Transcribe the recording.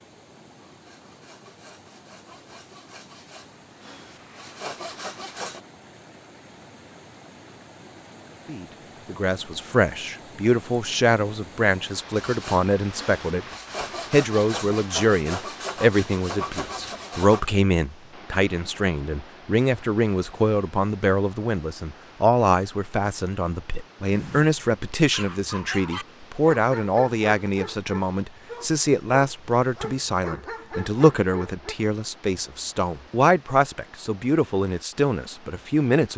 The grass was fresh. Beautiful shadows of branches flickered upon it and speckled it. Hedgerows were luxuriant. Everything was at peace. The rope came in, tight and strained, and ring after ring was coiled upon the barrel of the windlass, and all eyes were fastened on the pit. By an earnest repetition of this entreaty, poured out in all the agony of such a moment, Sissy at last brought her to be silent, and to look at her with a tearless face of stone. Wide prospect, so beautiful in its stillness, but a few minutes